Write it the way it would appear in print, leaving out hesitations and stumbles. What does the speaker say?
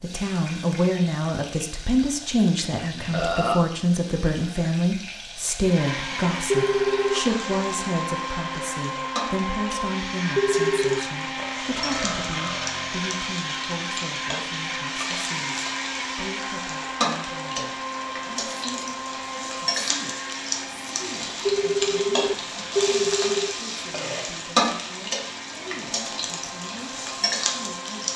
The town, aware now of the stupendous change that had come to the fortunes of the Burton family, stared, gossiped, shook wise heads of prophecy, then passed on to the next sensation, which happened to be the return of cold soldiers from across the seas, blue purple and blue.